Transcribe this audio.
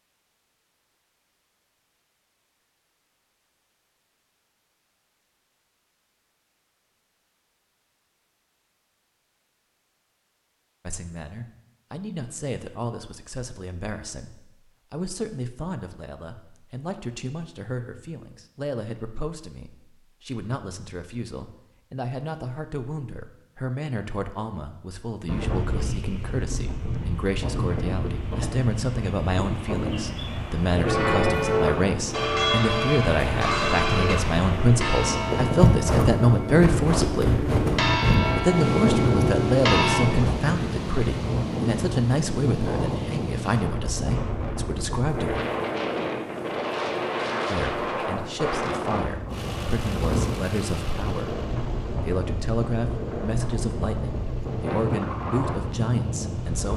Manner. I need not say that all this was excessively embarrassing. I was certainly fond of Layla, and liked her too much to hurt her feelings. Layla had proposed to me. She would not listen to refusal, and I had not the heart to wound her. Her manner toward Alma was full of the usual Kosekin courtesy and gracious cordiality. I stammered something about my own feelings, the manners and customs of my race, and the fear that I had of acting against my own principles. I felt this at that moment very forcibly. But then the worst of it was that Layla was so confoundedly pretty, and had such a nice way with her that, hey, if I knew what to say, this would describe to her. Air, and ships of fire, written was letters of power. The electric telegraph, messages of lightning, the organ, boot of giants, and so